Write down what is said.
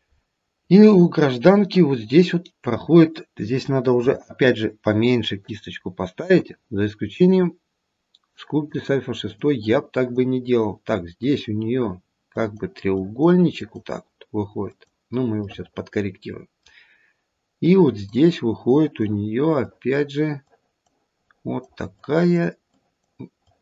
И у гражданки вот здесь вот проходит, здесь надо уже опять же поменьше кисточку поставить, за исключением скульптуры с альфа 6 я так бы не делал. Так, здесь у нее как бы треугольничек вот так вот выходит. Ну, мы его сейчас подкорректируем. И вот здесь выходит у нее опять же вот такая